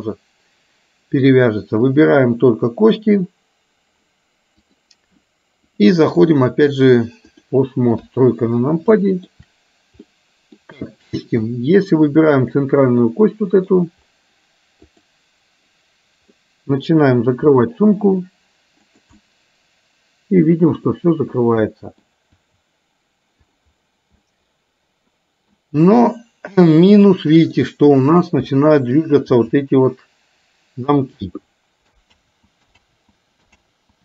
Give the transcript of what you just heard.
перевяжется. Выбираем только кости. И заходим опять же по шмот. Тройка на нампаде. Если выбираем центральную кость вот эту, начинаем закрывать сумку. И видим, что все закрывается. Но минус, видите, что у нас начинают двигаться вот эти вот замки.